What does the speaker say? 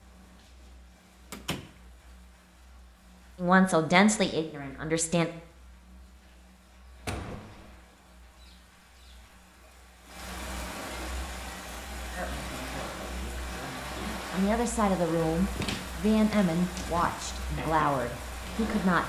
One so densely ignorant understand. On the other side of the room, Van Emmen watched and glowered. He could not